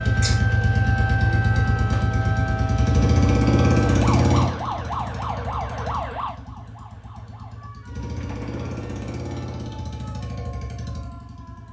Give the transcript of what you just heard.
(no speech)